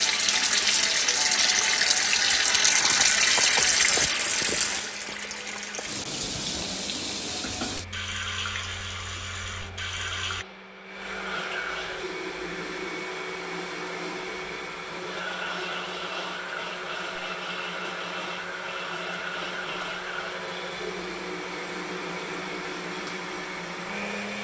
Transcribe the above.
(no speech)